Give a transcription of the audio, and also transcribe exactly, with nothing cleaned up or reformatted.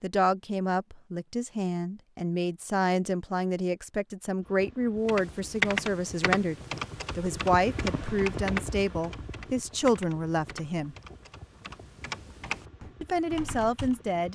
The dog came up, licked his hand, and made signs implying that he expected some great reward for signal services rendered. Though his wife had proved unstable, his children were left to him. He defended himself instead,